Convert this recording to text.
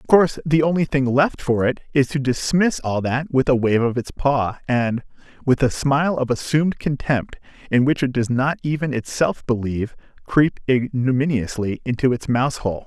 Of course, the only thing left for it is to dismiss all that with a wave of its paw, and, with a smile of assumed contempt, in which it does not even itself believe, creep ignominiously into its mouse-hole.